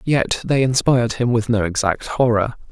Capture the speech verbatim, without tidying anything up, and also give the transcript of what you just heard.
yet they inspired him with no exact horror.